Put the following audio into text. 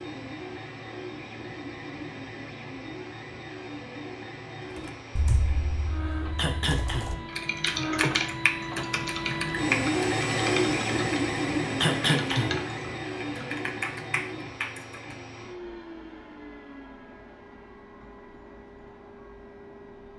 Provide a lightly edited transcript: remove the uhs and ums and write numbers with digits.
(no speech)